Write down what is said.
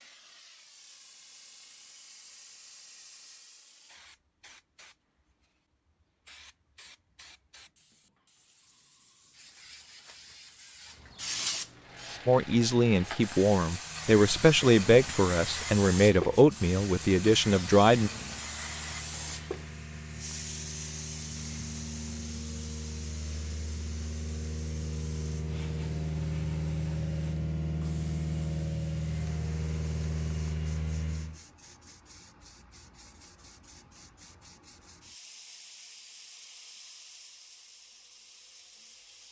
more easily and keep warm. They were specially baked for us and were made of oatmeal with the addition of dried